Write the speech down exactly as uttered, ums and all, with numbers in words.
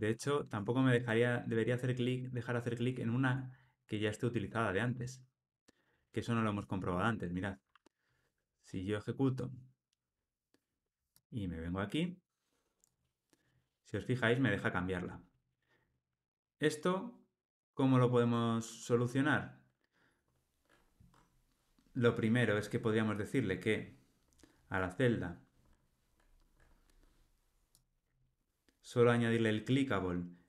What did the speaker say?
De hecho, tampoco me dejaría, debería hacer clic, dejar hacer clic en una que ya esté utilizada de antes. Que eso no lo hemos comprobado antes, mirad. Si yo ejecuto y me vengo aquí, si os fijáis me deja cambiarla. Esto, ¿cómo lo podemos solucionar? Lo primero es que podríamos decirle que a la celda solo añadirle el clickable